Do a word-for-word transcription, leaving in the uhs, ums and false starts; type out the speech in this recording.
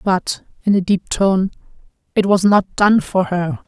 but in a deep tone. It was not done for her.